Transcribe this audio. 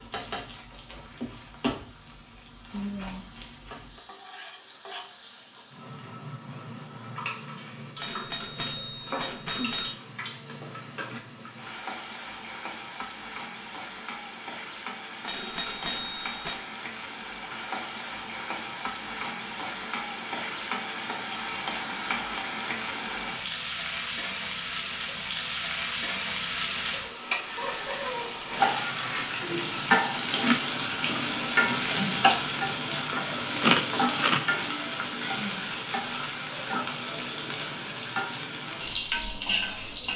(no speech)